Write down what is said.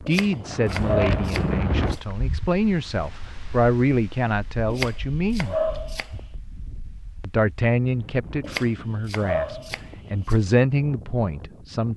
"Indeed," said Milady in an anxious tone. "Explain yourself, for I really cannot tell what you mean." D'Artagnan kept it free from her grasp, and presenting the point some